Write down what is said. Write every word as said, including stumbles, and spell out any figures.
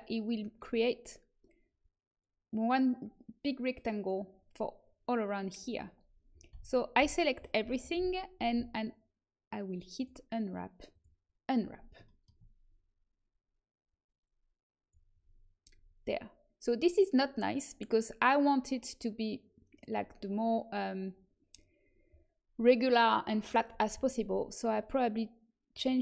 it will create one big rectangle for all around here. So I select everything and, and I will hit unwrap, unwrap. There. So this is not nice because I want it to be like the more um, regular and flat as possible. So I probably change